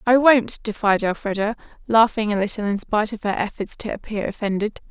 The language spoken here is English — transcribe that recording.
"I won't," defied Elfreda, laughing a little in spite of her efforts to appear offended.